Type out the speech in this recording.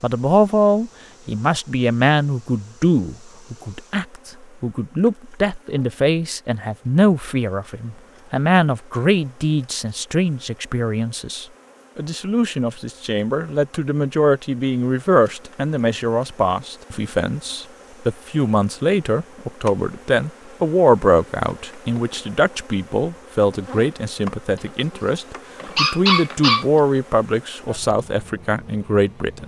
But above all, he must be a man who could do, who could act, who could look death in the face and have no fear of him. A man of great deeds and strange experiences. A dissolution of this chamber led to the majority being reversed and the measure was passed. Of events. A few months later, October the 10th, a war broke out, in which the Dutch people felt a great and sympathetic interest between the two Boer republics of South Africa and Great Britain.